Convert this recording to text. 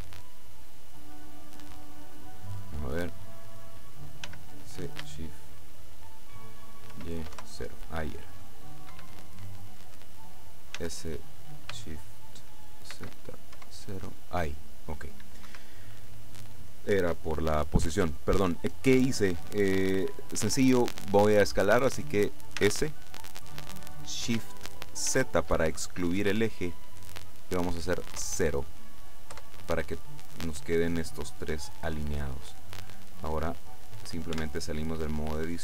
A ver. C, Shift, Y, 0. Ahí era. S, Shift, Z, 0. Ahí. Ok. Era por la posición. Perdón. ¿Qué hice? Sencillo. Voy a escalar. Así que S, Shift, Z para excluir el eje. Y vamos a hacer 0. Para que nos queden estos tres alineados. Ahora simplemente salimos del modo de edición.